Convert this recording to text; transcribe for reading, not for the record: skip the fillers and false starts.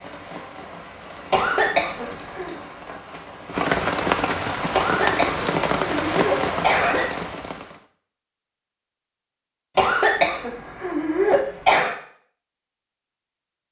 (no speech)